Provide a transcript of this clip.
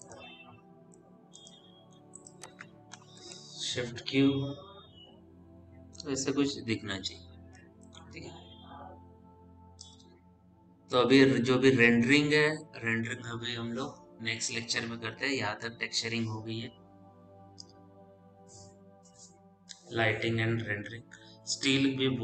Shift Q, ऐसे कुछ दिखना चाहिए, ठीक है। तो अभी जो भी रेंडरिंग है, रेंडरिंग अभी हम लोग नेक्स्ट लेक्चर में करते हैं। यहाँ तक टेक्सचरिंग हो गई है, लाइटिंग एंड रेंडरिंग। स्टील भी